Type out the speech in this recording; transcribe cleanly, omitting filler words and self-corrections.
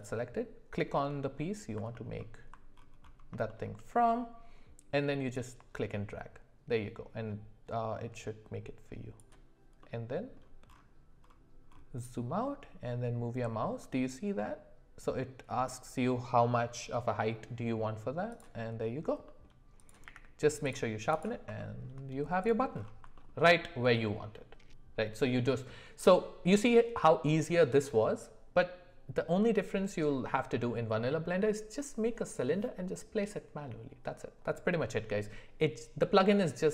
selected, click on the piece you want to make that thing from, and then you just click and drag. There you go, and it should make it for you. And then zoom out and then move your mouse. Do you see that? So it asks you how much of a height do you want for that, and there you go. Just make sure you sharpen it and you have your button right where you want it. Right, so you see how easier this was, but the only difference you'll have to do in vanilla Blender is just make a cylinder and just place it manually. That's it. That's pretty much it, guys. The plugin is just